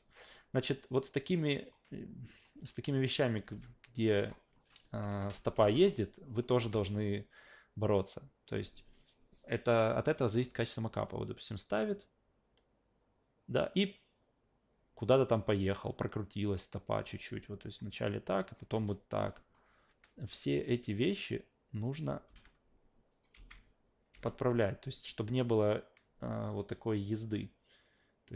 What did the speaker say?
Значит, вот с такими вещами, где стопа ездит, вы тоже должны бороться. То есть от этого зависит качество макапа. Вот, допустим, ставит, да, и куда-то там поехал, прокрутилась стопа чуть-чуть. Вот, то есть вначале так, а потом вот так. Все эти вещи нужно подправлять, то есть чтобы не было вот такой езды.